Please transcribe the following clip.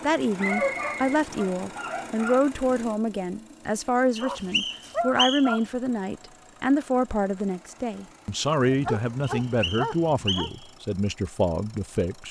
That evening, I left Ewell, and rode toward home again, as far as Richmond, where I remained for the night and the forepart of the next day. "I'm sorry to have nothing better to offer you," said Mr. Fogg to Fix